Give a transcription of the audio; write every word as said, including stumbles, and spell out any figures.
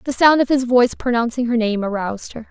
The sound of his voice pronouncing her name aroused her.